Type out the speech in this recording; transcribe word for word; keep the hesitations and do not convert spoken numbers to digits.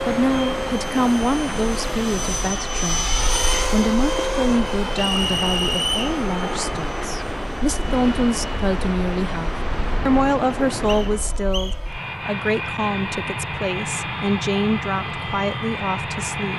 But now had come one of those periods of bad trade, when the market falling brought down the value of all large stocks. Missus Thornton's fell to nearly half. The turmoil of her soul was stilled. A great calm took its place, and Jane dropped quietly off to sleep.